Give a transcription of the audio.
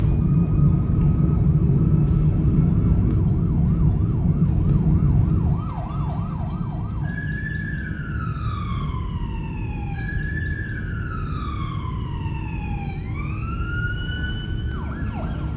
(no speech)